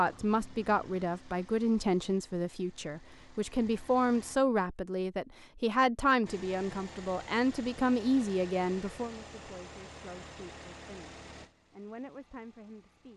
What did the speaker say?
thoughts must be got rid of by good intentions for the future, which can be formed so rapidly that he had time to be uncomfortable and to become easy again before Mr. Poyser's slow speech was finished. And when it was time for him to speak,